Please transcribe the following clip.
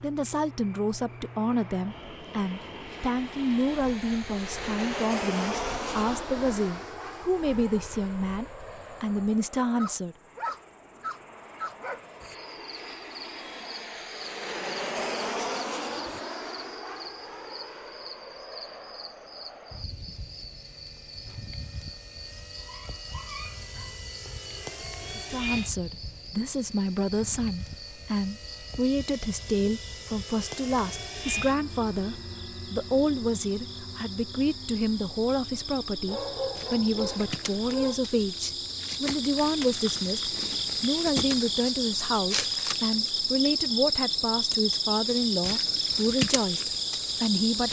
Then the Sultan rose up to honor them, and, thanking Nur al-Din for his kind compliments, asked the Wazir, "Who may be this young man?" And the minister answered, "This is my brother's son," and related his tale from first to last. His grandfather, the old Wazir, had bequeathed to him the whole of his property when he was but 4 years of age. When the Diwan was dismissed, Nur al-Din returned to his house and related what had passed to his father-in-law, who rejoiced, and he but